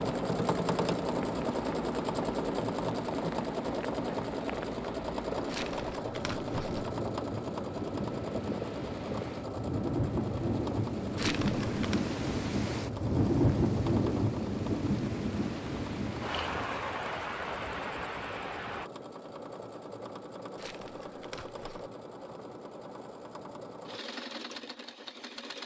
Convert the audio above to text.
(no speech)